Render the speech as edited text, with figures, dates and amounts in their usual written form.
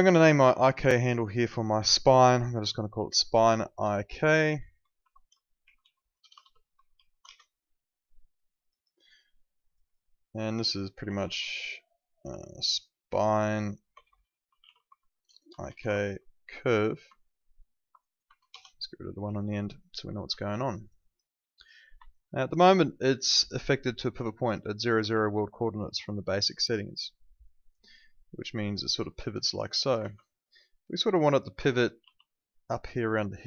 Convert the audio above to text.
I'm going to name my IK handle here for my spine. I'm just going to call it spine IK. And this is pretty much spine IK curve. Let's get rid of the one on the end so we know what's going on. At the moment it's affected to a pivot point at 0, 0 world coordinates from the basic settings, which means it sort of pivots like so. We sort of want it to pivot up here around the